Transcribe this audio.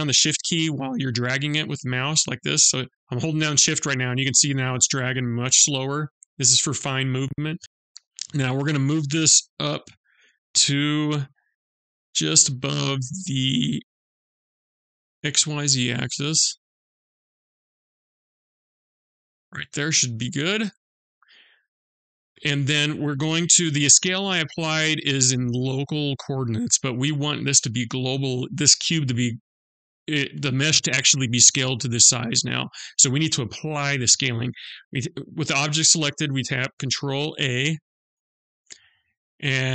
the shift key while you're dragging it with the mouse like this. So I'm holding down shift right now, and you can see now it's dragging much slower. This is for fine movement. Now we're going to move this up to just above the XYZ axis. Right there should be good. And then we're going to, the scale I applied is in local coordinates, but we want this to be global, this cube to be, the mesh to actually be scaled to this size now. So we need to apply the scaling. With the object selected, we tap Control A. And